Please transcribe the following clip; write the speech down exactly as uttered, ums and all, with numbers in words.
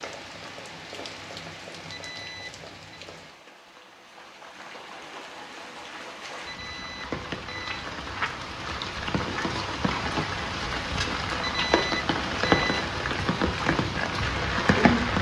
(no speech)